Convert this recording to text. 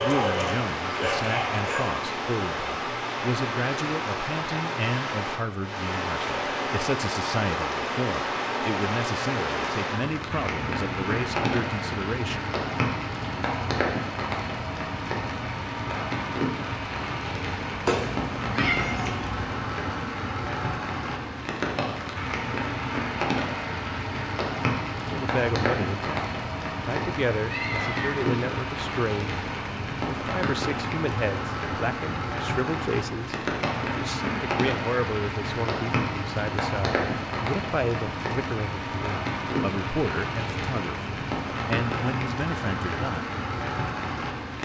Wheeler Jones, of Sac and Fox, Oregon, was a graduate of Hampton and of Harvard University. If such a society were formed, it would necessarily take many problems of the race under consideration. Fill the bag of money tied together and secured in a network of string with 5 or 6 human heads, blackened, shriveled faces, which seemed to grin horribly as they swung quickly from side to side, lit by the flicker of the flame. A reporter and photographer, and when his benefactor died,